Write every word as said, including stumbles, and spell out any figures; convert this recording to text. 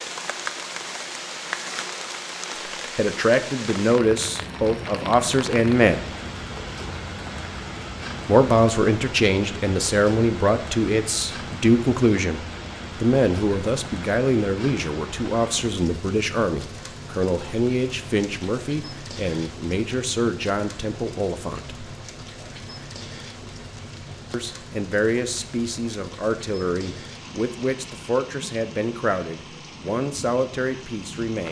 had attracted the notice both of officers and men. More bombs were interchanged, and the ceremony brought to its due conclusion. The men who were thus beguiling their leisure were two officers in the British Army, Colonel Heneage Finch Murphy and Major Sir John Temple Oliphant, and various species of artillery with which the fortress had been crowded. One solitary piece remained.